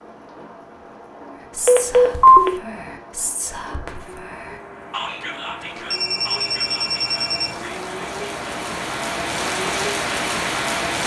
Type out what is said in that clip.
(no speech)